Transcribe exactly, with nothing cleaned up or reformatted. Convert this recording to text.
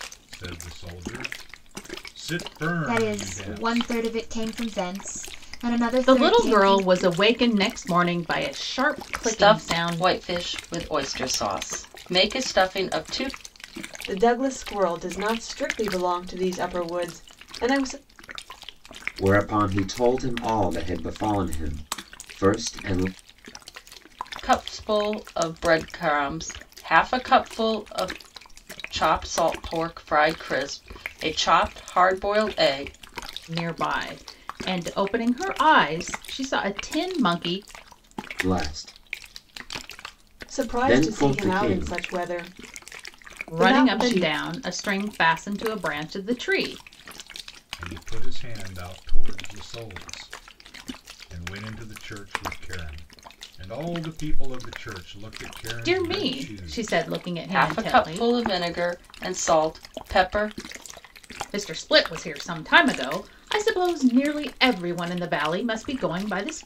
said the soldier. Sit firm. That is, one third of it came from vents, and another third. The little girl from... was awakened next morning by a sharp clicking Stuffed sound. Whitefish with oyster sauce. Make a stuffing of two. The Douglas squirrel does not strictly belong to these upper woods, and I was. Whereupon he told him all that had befallen him. First and. Cupful of breadcrumbs, half a cupful of chopped salt pork fried crisp, a chopped hard-boiled egg nearby, and opening her eyes, she saw a tin monkey. Blessed. Surprised then to see him out in such weather. Running up and down, a string fastened to a branch of the tree. And he put his hand out towards the souls, and went into the church with Karen. And all the people of the church looked at Karen. Dear me, shoes. She said, looking at him Half intently. A cupful of vinegar and salt, pepper. Mister Split was here some time ago. I suppose nearly everyone in the valley must be going by this